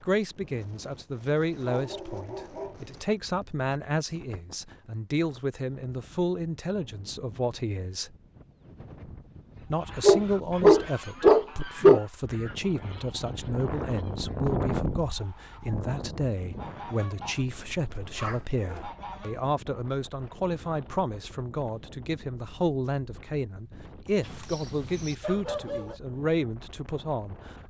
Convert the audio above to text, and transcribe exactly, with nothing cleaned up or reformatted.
Grace begins at the very lowest point. It takes up man as he is and deals with him in the full intelligence of what he is. Not a single honest effort put forth for the achievement of such noble ends will be forgotten in that day when the Chief Shepherd shall appear. After a most unqualified promise from God to give him the whole land of Canaan, if God will give me food to eat and raiment to put on,